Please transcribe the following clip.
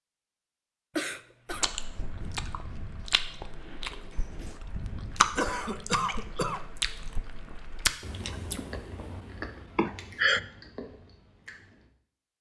(no speech)